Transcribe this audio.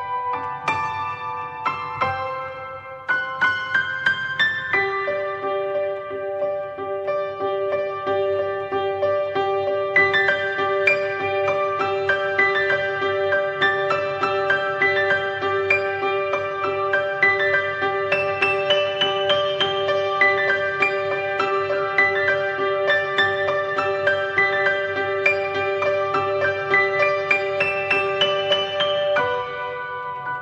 (no speech)